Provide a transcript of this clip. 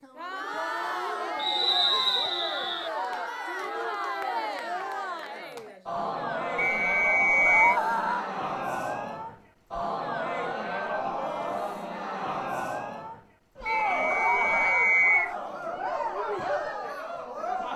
(no speech)